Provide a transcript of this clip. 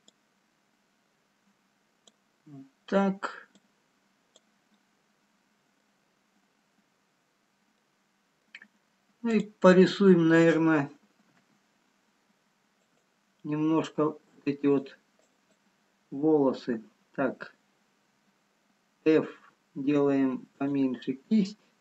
Так. Ну и порисуем, наверное, немножко эти вот волосы. Так. F делаем поменьше кисть.